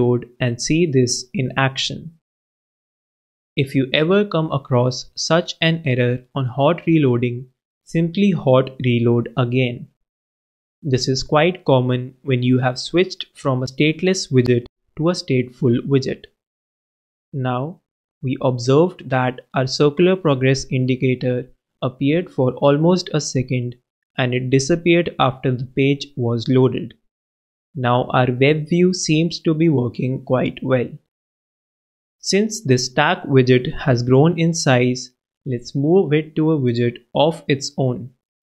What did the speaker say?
and see this in action. If you ever come across such an error on hot reloading, simply hot reload again. This is quite common when you have switched from a stateless widget to a stateful widget. Now, we observed that our circular progress indicator appeared for almost a second and it disappeared after the page was loaded. Now our web view seems to be working quite well. Since this stack widget has grown in size, let's move it to a widget of its own.